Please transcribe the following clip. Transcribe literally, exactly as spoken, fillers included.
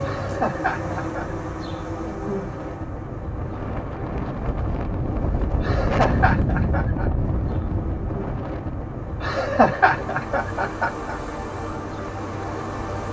(no speech)